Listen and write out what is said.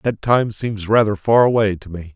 at times seems rather far away to me.